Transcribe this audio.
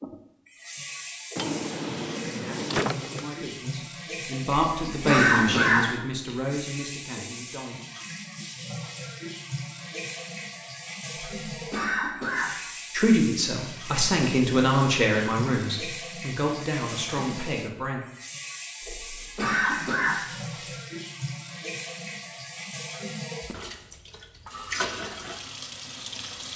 My business embarked at the bathing machines with Mr. Rose and Mr. Kennedy MacDonald. Treating itself, I sank into an armchair in my rooms and gulped down a strong peg of brandy.